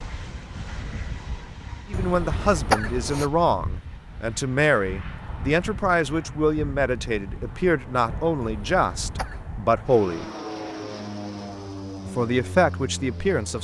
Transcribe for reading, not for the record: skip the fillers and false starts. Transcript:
even when the husband is in the wrong. And to Mary, the enterprise which William meditated appeared not only just, but holy. For the effect which the appearance of